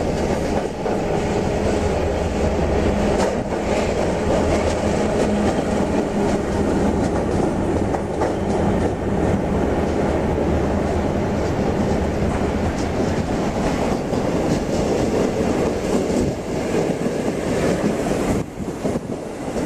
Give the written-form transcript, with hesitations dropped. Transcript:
(no speech)